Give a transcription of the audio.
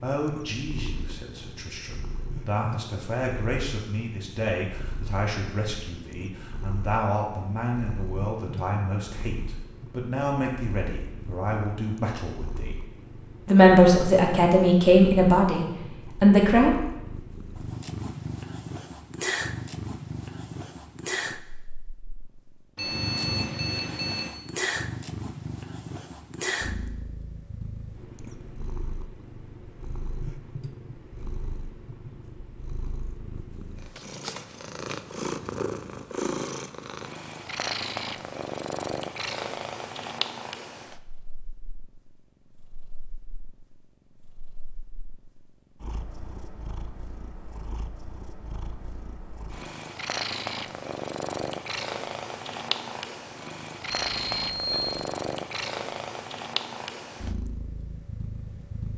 "O Jesu," said Sir Tristram, "thou hast a fair grace of me this day that I should rescue thee, and thou art the man in the world that I most hate. But now make thee ready, for I will do battle with thee." The members of the Academy came in a body, and the crowd